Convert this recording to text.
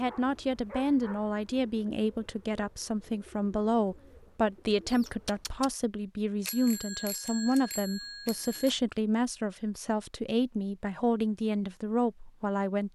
had not yet abandoned all idea being able to get up something from below, but the attempt could not possibly be resumed until some one of them was sufficiently master of himself to aid me by holding the end of the rope while I went